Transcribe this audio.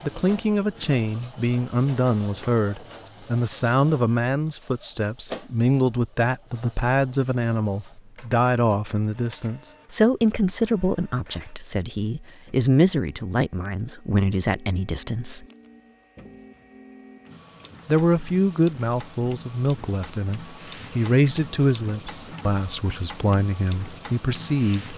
The clinking of a chain being undone was heard, and the sound of a man's footsteps, mingled with that of the pads of an animal, died off in the distance. "So inconsiderable an object," said he, "is misery to light minds when it is at any distance." There were a few good mouthfuls of milk left in it. He raised it to his lips. At last, which was blinding him, he perceived